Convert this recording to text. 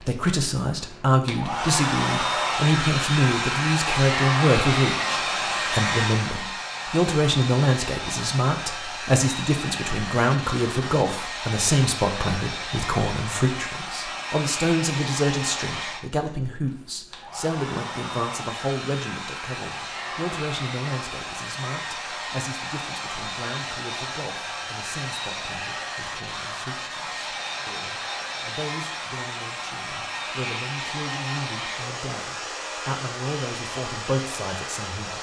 They criticised, argued, disagreed, and he became familiar with the views, character and work of each. And remember, the alteration in the landscape is as marked as is the difference between ground cleared for golf and the same spot planted with corn and fruit trees. On the stones of the deserted stream, the galloping hoofs sounded like the advance of a whole regiment of cavalry. The alteration in the landscape is as marked as is the difference between ground cleared for golf and the same spot planted with corn and fruit trees. Those belonging on Chile, where the men killed and wounded are down, outnumber all those who fought on both sides at St. Helens.